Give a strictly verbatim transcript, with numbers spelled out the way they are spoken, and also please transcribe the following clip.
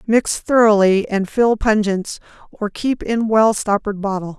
Mix thoroughly and fill pungents or keep in well-stoppered bottle.